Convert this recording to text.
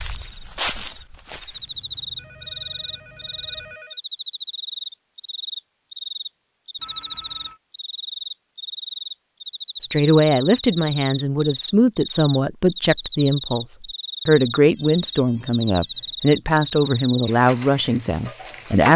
Straight away I lifted my hands and would have smoothed it somewhat, but checked the impulse. I heard a great windstorm coming up, and it passed over him with a loud rushing sound, and